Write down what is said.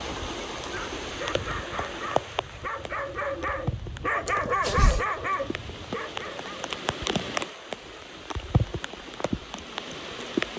(no speech)